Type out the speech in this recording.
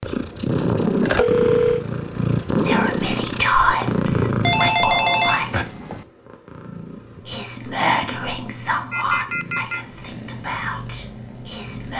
There are many times when all I is murdering someone I can think about is